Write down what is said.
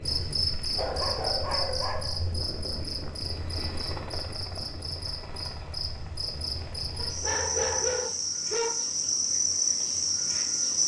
(no speech)